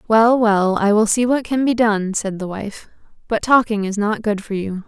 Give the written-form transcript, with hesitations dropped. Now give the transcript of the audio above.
"Well, well, I will see what can be done," said the wife, "but talking is not good for you."